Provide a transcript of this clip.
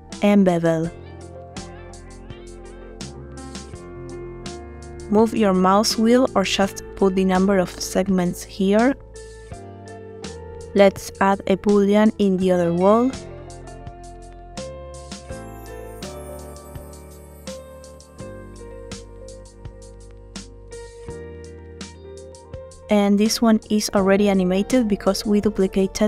ambival. Move your mouse wheel or just put the number of segments here. Let's add a boolean in the other wall. And this one is already animated because we duplicated